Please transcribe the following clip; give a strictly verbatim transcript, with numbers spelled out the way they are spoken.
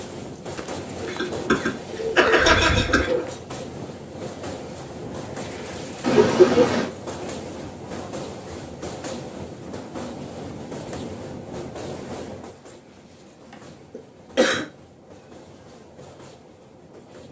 (no speech)